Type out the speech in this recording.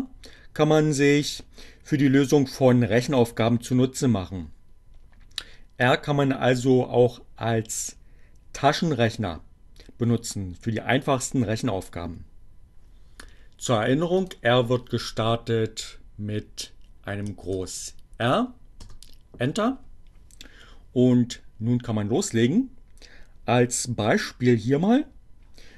kann man sich für die Lösung von Rechenaufgaben zunutze machen. R kann man also auch als Taschenrechner benutzen für die einfachsten Rechenaufgaben. Zur Erinnerung, R wird gestartet mit einem Groß R, Enter, und nun kann man loslegen. Als Beispiel hier mal,